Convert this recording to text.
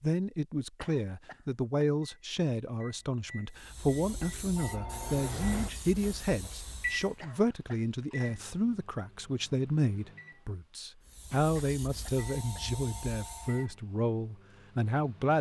Then it was clear that the whales shared our astonishment, for one after another their huge, hideous heads shot vertically into the air through the cracks which they had made. Brutes! How they must have enjoyed their first roll, and how glad